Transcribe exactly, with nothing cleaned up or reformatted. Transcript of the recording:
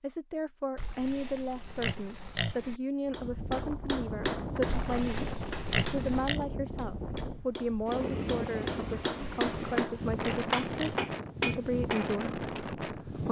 Is it therefore any the less certain that the union of a fervent believer, such as my niece, with a man like yourself, would be a moral disorder of which the consequences might be disastrous? Enderby endured.